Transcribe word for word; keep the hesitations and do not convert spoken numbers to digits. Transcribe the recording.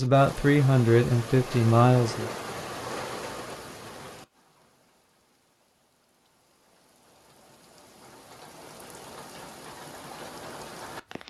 It's about three hundred fifty miles away.